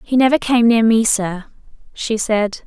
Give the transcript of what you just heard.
"He never came near me, sir," she said.